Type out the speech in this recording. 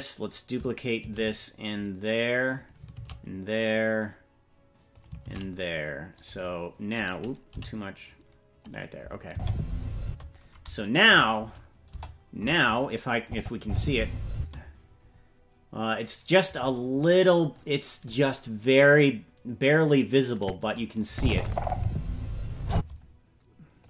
Let's duplicate this in there, and there, and there. So now, oop, too much right there. Okay. So now if we can see it, it's just a little, it's just very barely visible, but you can see it.